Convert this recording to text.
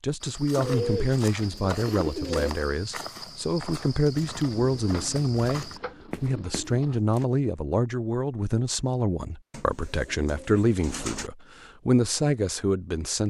Just as we often compare nations by their relative land areas, so if we compare these two worlds in the same way, we have the strange anomaly of a larger world within a smaller one. Our protection after leaving Foudre, when the Sagas who had been sent